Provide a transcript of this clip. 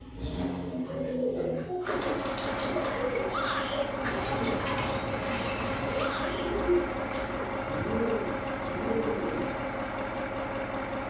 (no speech)